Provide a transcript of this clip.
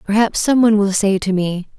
Perhaps someone will say to me,